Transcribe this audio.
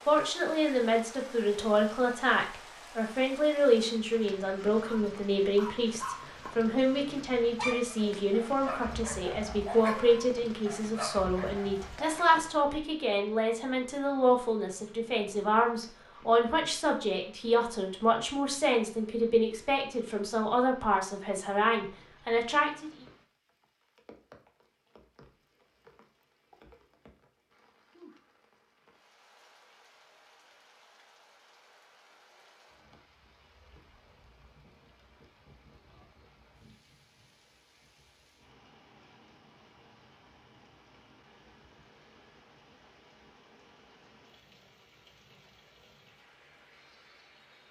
Fortunately, in the midst of the rhetorical attack, our friendly relations remained unbroken with the neighbouring priests, from whom we continued to receive uniform courtesy as we cooperated in cases of sorrow and need. This last topic again led him into the lawfulness of defensive arms, on which subject he uttered much more sense than could have been expected from some other parts of his harangue, and attracted